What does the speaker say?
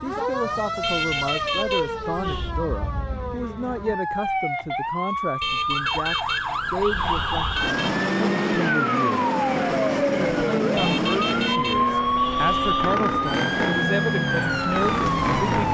These philosophical remarks rather astonished Dora, who was not yet accustomed to the contrast between Jack's sage reflections and his tender years. She was plainly on the verge of tears. As for Curdlestone, it was evident that his nerves were completely